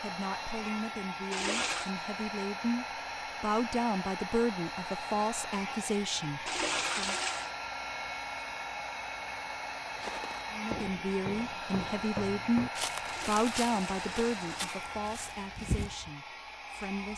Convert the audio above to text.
Had not Paulina been weary and heavy-laden, bowed down by the burden of a false accusation? Paulina been weary and heavy-laden, bowed down by the burden of a false accusation, friendless